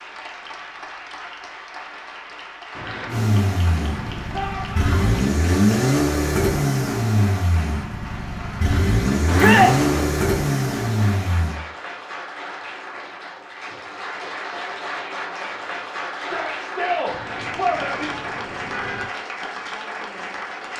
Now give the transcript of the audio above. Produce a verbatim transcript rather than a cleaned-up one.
(no speech)